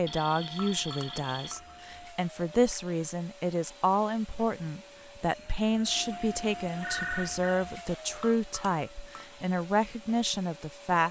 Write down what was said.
a dog usually does, and for this reason it is all important that pains should be taken to preserve the true type, in a recognition of the fact